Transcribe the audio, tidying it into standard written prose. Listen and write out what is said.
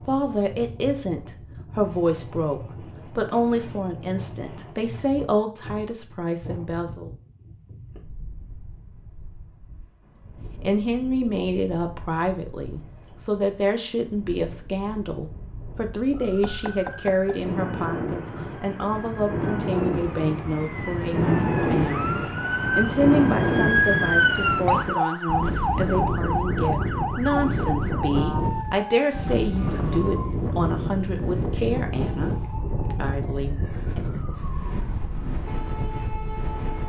"Father, it isn't." Her voice broke, but only for an instant. "They say old Titus Price embezzled." And Henry made it up privately so that there shouldn't be a scandal. For 3 days she had carried in her pocket an envelope containing a banknote for £800, intending by some device to force it on him as a parting gift. "Nonsense, Bee. I dare say you could do it on 100 with care, Anna," tiredly.